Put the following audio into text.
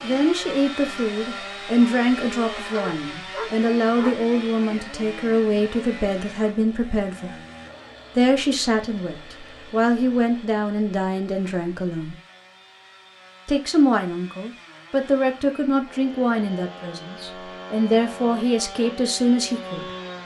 Then she ate the food and drank a drop of wine, and allowed the old woman to take her away to the bed that had been prepared for her. There she sat and wept, while he went down and dined and drank alone. "Take some wine, uncle." But the rector could not drink wine in that presence, and therefore he escaped as soon as he could.